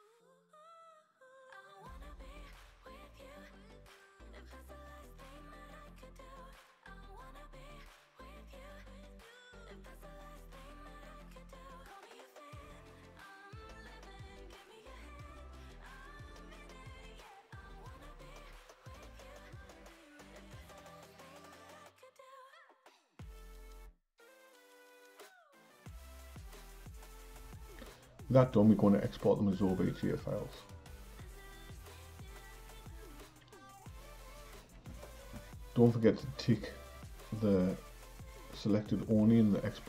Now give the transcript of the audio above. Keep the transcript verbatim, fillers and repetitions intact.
I wanna be with you. If that's the last thing that I could do, I wanna be with you. If that's the last thing that I could do, call me a fan. I'm living, give me a hand. I'm in it, yeah. I wanna be with you. If that's the last thing that I could do. That done, we're going to export them as O B J files. Don't forget to tick the selected only in the export